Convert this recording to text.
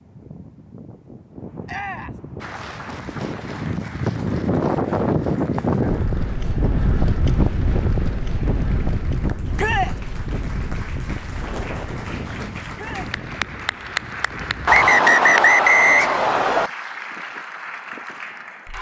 (no speech)